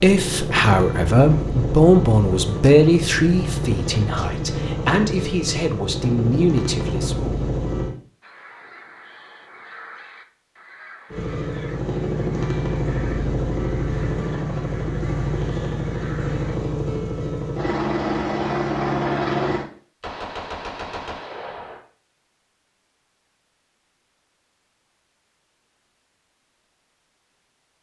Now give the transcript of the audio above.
If, however, Bonbon was barely 3 feet in height, and if his head was diminutively small,